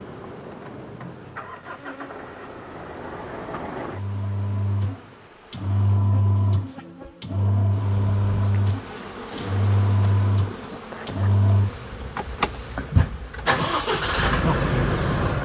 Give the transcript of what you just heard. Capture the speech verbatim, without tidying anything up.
Okay.